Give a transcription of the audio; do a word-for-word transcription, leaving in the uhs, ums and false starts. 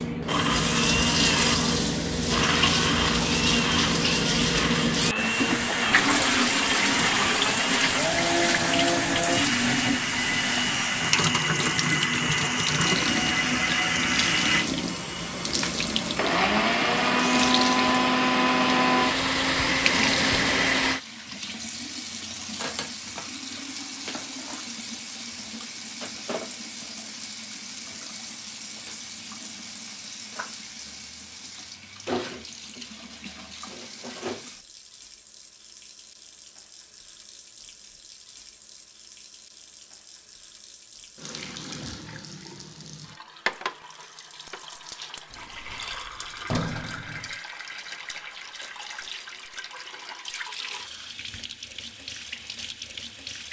(no speech)